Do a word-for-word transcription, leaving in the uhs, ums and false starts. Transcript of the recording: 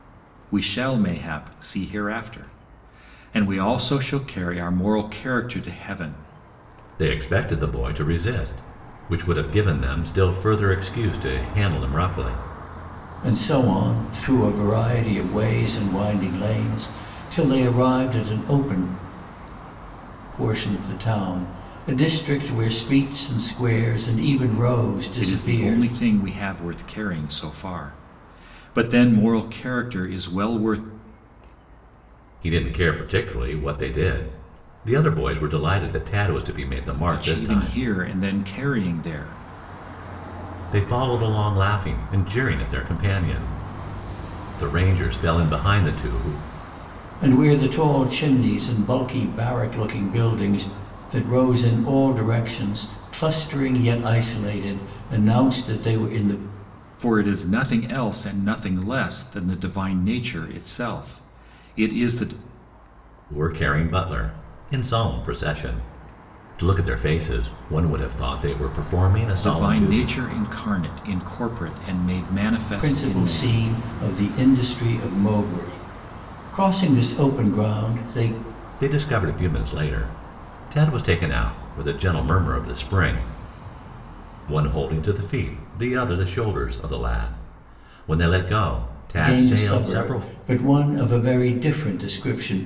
we shall mayhap see hereafter. And we also shall carry our moral character to heaven. They expected the boy to resist, which would have given them still further excuse to handle him roughly. And so on, through a variety of ways and winding lanes, till they arrived at an open portion of the town, a district where streets and squares and even rows disappeared. It is the only thing we have worth carrying so far. But then moral character is well worth... He didn't care particularly what they did. The other boys were delighted that Tad was to be made the mark this time. Here and then carrying there. They followed along laughing and jeering at their companion. The rangers fell in behind the two. And where the tall chimneys and bulky barrack-looking buildings that rose in all directions, clustering yet isolated, announced that they were in the... For it is nothing else and nothing less than the divine nature itself. It is the... We're carrying Butler, in solemn procession. To look at their faces, one would have thought they were performing a solemn divine nature incarnate, incorporate, and made manifest principal scene of the industry of Mowbray. Crossing this open ground, they... They discovered a few minutes later, Tad was taken out with a gentle murmur of the spring, one holding to the feet, the other the shoulders of the lad. When they let go, Tad sailed several... but one of a very different description.